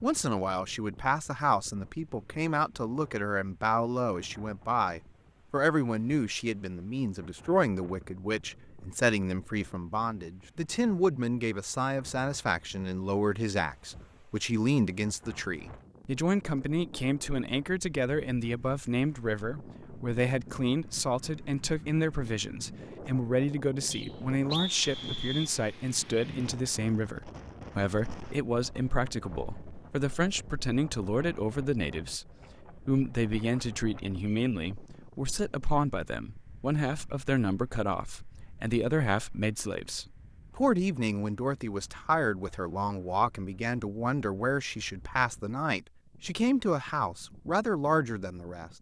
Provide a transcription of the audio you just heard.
Once in a while she would pass a house and the people came out to look at her and bow low as she went by, for everyone knew she had been the means of destroying the wicked witch and setting them free from bondage. The Tin Woodman gave a sigh of satisfaction and lowered his axe, which he leaned against the tree. The joined company came to an anchor together in the above-named river, where they had cleaned, salted, and took in their provisions, and were ready to go to sea, when a large ship appeared in sight and stood into the same river. However, it was impracticable, for the French, pretending to lord it over the natives, whom they began to treat inhumanely, were set upon by them, one half of their number cut off, and the other half made slaves. Toward evening, when Dorothy was tired with her long walk and began to wonder where she should pass the night, she came to a house rather larger than the rest.